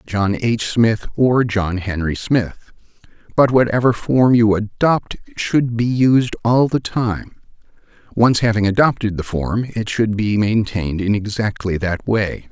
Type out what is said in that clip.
John H. Smith, or John Henry Smith. But whatever form you adopt should be used all the time. Once having adopted the form, it should be maintained in exactly that way.